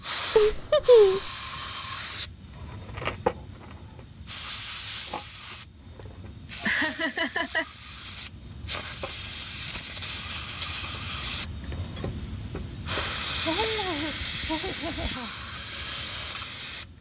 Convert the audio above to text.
(no speech)